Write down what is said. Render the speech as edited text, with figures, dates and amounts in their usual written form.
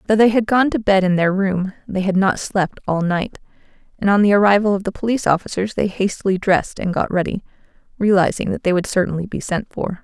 Though they had gone to bed in their room, they had not slept all night, and on the arrival of the police officers they hastily dressed and got ready, realizing that they would certainly be sent for.